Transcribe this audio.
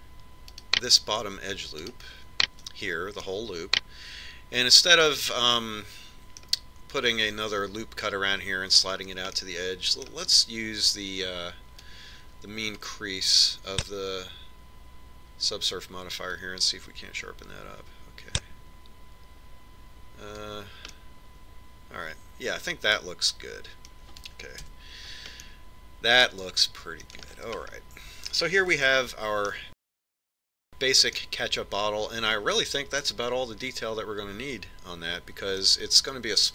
this bottom edge loop here, the whole loop, and instead of putting another loop cut around here and sliding it out to the edge, let's use the mean crease of the subsurf modifier here and see if we can't sharpen that up. Okay. Alright, yeah, I think that looks good. Okay. That looks pretty good. Alright. So here we have our basic ketchup bottle, and I really think that's about all the detail that we're going to need on that, because it's going to be a